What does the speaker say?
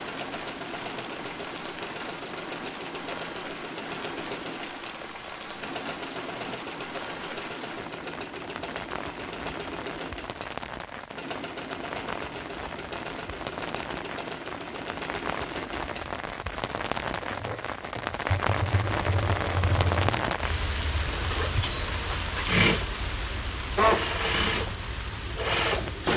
(no speech)